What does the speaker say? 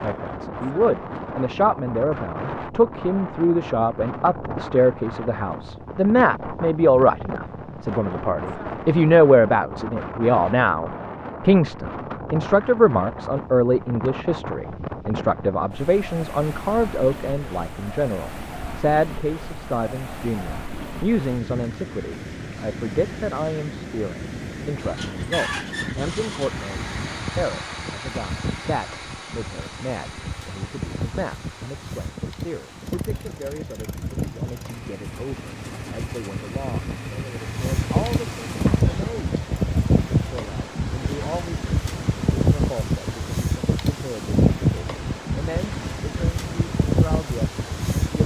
my friends, he would. And the shopman thereupon took him through the shop and up the staircase of the house. "The map may be all right enough," said one of the party, "if you know whereabouts in it we are now. Kingston." Instructive remarks on early English history. Instructive observations on carved oak and life in general. Sad case of Stuyvesant, Jr. Musings on antiquity. I forget that I am steering. Interesting results. Hampton Court knows Harris as a guy. That was Harris mad, and he could use his map and explain his theory. He picked up various other people who wanted to get it over as they went along, and they would ignore all the things he knows. So that, and do all these things, the false stuff, because he prepared this information. And then, returning to Neuralgia,